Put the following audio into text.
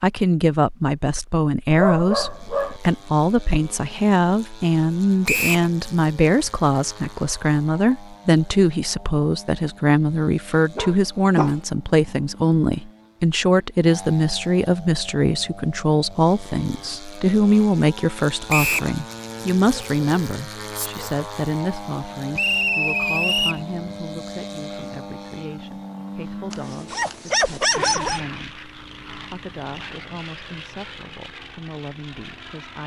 I can give up my best bow and arrows and all the paints I have and my bear's claws necklace, grandmother. Then, too, he supposed that his grandmother referred to his ornaments and playthings only. In short, it is the mystery of mysteries who controls all things, to whom you will make your first offering. You must remember, she said, that in this offering you will call upon him who looks at you from every creation. Faithful dog is kept in home. Hakadah was almost inseparable from the loving bee. His